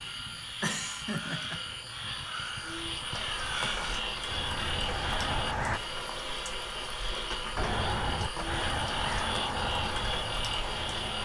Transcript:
(no speech)